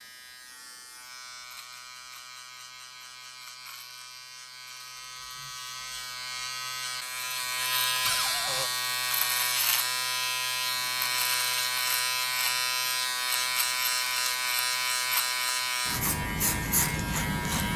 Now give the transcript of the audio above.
(no speech)